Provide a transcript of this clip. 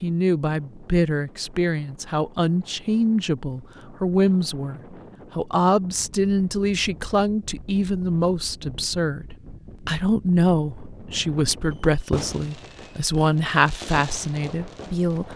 He knew by bitter experience how unchangeable her whims were, how obstinately she clung to even the most absurd. "I don't know," she whispered breathlessly, as one half fascinated. "You